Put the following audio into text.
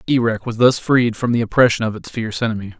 Erech was thus freed from the oppression of its fierce enemy.